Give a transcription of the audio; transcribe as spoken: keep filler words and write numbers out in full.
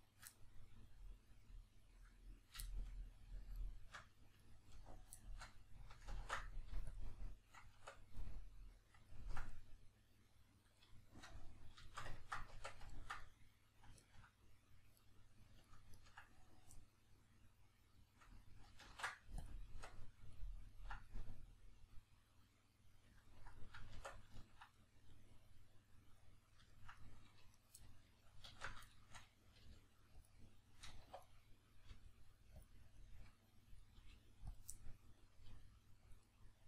(no speech)